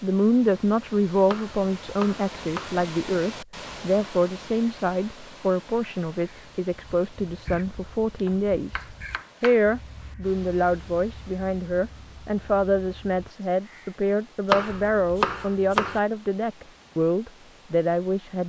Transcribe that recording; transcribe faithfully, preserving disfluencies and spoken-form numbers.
The moon does not revolve upon its own axis like the earth, therefore the same side, or a portion of it, is exposed to the sun for fourteen days. "Here!" boomed a loud voice behind her, and Father De Smet's head appeared above a barrel on the other side of the deck. "World that I wish had